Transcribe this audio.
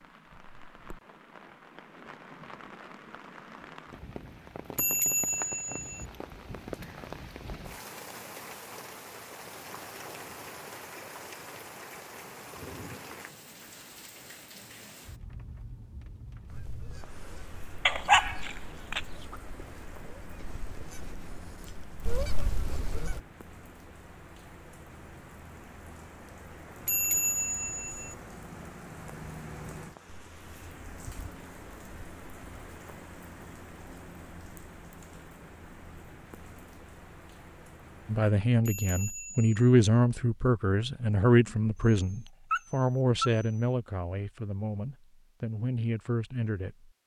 By the hand again, when he drew his arm through Perker's and hurried from the prison, far more sad and melancholy for the moment than when he had first entered it.